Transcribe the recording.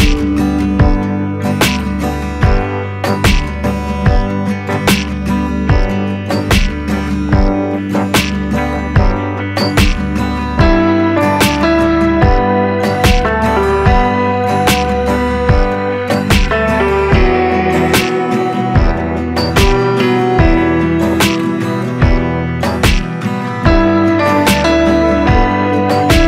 (no speech)